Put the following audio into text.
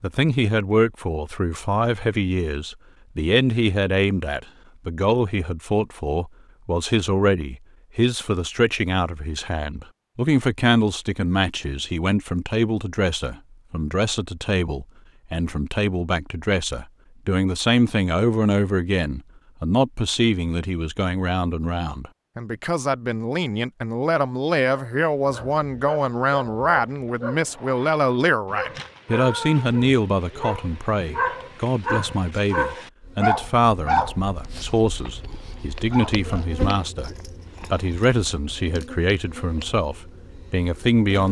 The thing he had worked for through 5 heavy years, the end he had aimed at, the goal he had fought for, was his already, his for the stretching out of his hand. Looking for candlestick and matches, he went from table to dresser, from dresser to table, and from table back to dresser, doing the same thing over and over again, and not perceiving that he was going round and round. And because I'd been lenient and let 'em live, here was one going round riding with Miss Willella Learight. Yet I've seen her kneel by the cot and pray, God bless my baby, and its father and its mother, its horses, his dignity from his master, but his reticence he had created for himself, being a thing beyond